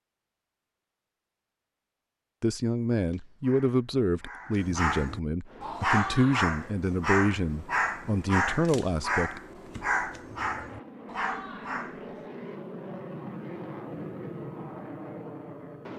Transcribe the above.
This young man, you would have observed, ladies and gentlemen, a contusion and an abrasion on the internal aspect.